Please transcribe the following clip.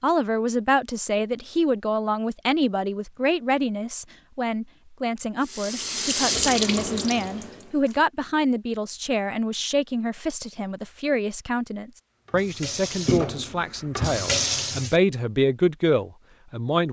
Oliver was about to say that he would go along with anybody with great readiness, when, glancing upward, he caught sight of Mrs. Man, who had got behind the beadle's chair and was shaking her fist at him with a furious countenance. Arranged his second daughter's flaxen tail, and bade her be a good girl, and mind